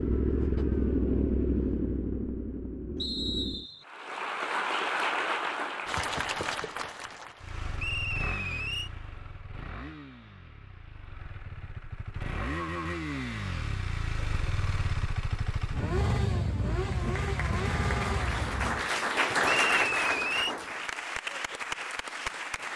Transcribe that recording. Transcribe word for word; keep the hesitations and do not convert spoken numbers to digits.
(no speech)